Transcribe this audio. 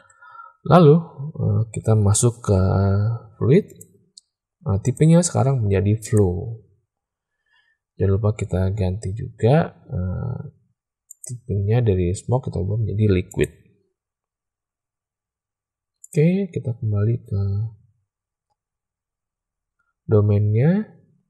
Lalu kita masuk ke fluid. Tipenya sekarang menjadi flow. Jangan lupa kita ganti juga tipenya dari smoke kita ubah menjadi liquid. Oke, kita kembali ke domainnya.